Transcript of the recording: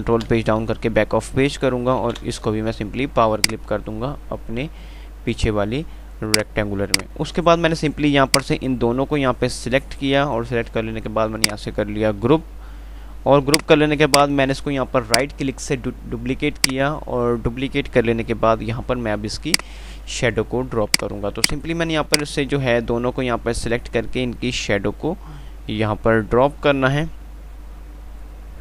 Control page down करके back of page करूँगा और इसको भी मैं सिंपली पावर क्लिप कर दूँगा अपने पीछे वाली रेक्टेंगुलर में। उसके बाद मैंने सिंपली यहाँ पर से इन दोनों को यहाँ पे सिलेक्ट किया और सिलेक्ट कर लेने के बाद मैंने यहाँ से कर लिया ग्रुप, और ग्रुप कर लेने के बाद मैंने इसको यहाँ पर राइट क्लिक से डुप्लीकेट किया और डुप्लीकेट कर लेने के बाद यहाँ पर मैं अब इसकी शेडो को ड्रॉप करूँगा। तो सिंपली मैंने यहाँ पर इससे जो है दोनों को यहाँ पर सिलेक्ट करके इनकी शेडो को यहाँ पर ड्रॉप करना है।